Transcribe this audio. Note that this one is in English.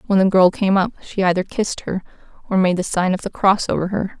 When the girl came up, she either kissed her or made the sign of the cross over her.